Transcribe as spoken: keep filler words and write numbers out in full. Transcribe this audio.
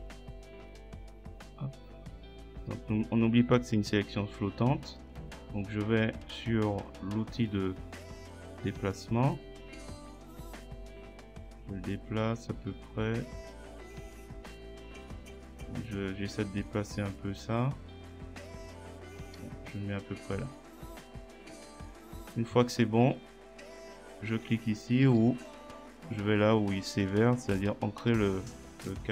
Donc, on n'oublie pas que c'est une sélection flottante. Donc je vais sur l'outil de déplacement. Je le déplace à peu près. J'essaie de déplacer un peu ça. Je le mets à peu près là. Une fois que c'est bon, je clique ici où je vais là où il s'est vert, c'est-à-dire ancrer le, le